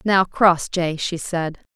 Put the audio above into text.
"Now cross, Jay," she said.